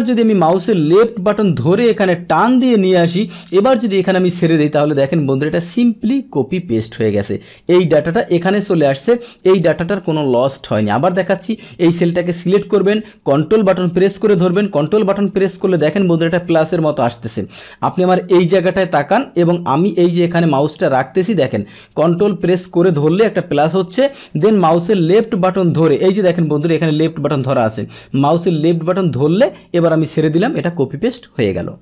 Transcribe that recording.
যদি আমি মাউসের লেফট বাটন ধরে এখানে টান দিয়ে নিয়ে আসি, এবার যদি এখানে আমি ছেড়ে দিই, তাহলে দেখেন বন্ধুরা এটা সিম্পলি কপি পেস্ট হয়ে গেছে। এই ডাটাটা এখানে চলে আসছে, এই ডাটাটার কোনো লস্ট হয়নি। আবার দেখাচ্ছি, এই সেলটাকে সিলেক্ট করবেন, কন্ট্রোল বাটন প্রেস করে ধরবেন, কন্ট্রোল বাটন প্রেস করলে দেখেন বন্ধুরা এটা প্লাসের মতো আসতেছে। আপনি আমার এই জায়গাটায় তাকান এবং আমি এই যে এখানে মাউসটা রাখতেছি, দেখেন কন্ট্রোল প্রেস করে ধরলে একটা প্লাস হচ্ছে, দেন মাউসের লেফট বাটন ধরে, এই যে দেখেন বন্ধুরা এখানে লেফট বাটন ধরা আছে, মাউসের লেফট বাটন ধরলে এবার আমি ছেড়ে দিলাম, এটা কপি পেস্ট হয়ে গেল।